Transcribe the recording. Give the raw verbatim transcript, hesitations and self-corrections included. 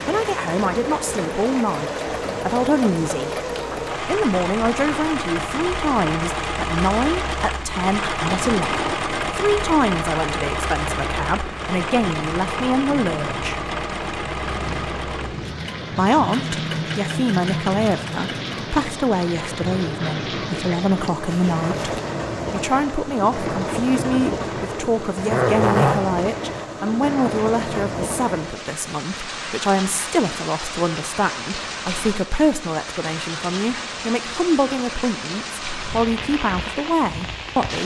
When I get home, I did not sleep all night. I felt uneasy. In the morning, I drove round to you three times, at nine, at ten, and at eleven. Three times I went to the expense of a cab, and again you left me in the lurch. My aunt, Yefima Nikolaevna, passed away yesterday evening at eleven o'clock in the night. You try and put me off, confuse me with talk of Yevgeny Nikolaevich, and when with your letter of the seventh of this month, which I am still at a loss to understand, I seek a personal explanation from you, you make humbugging appointments while you keep out of the way. What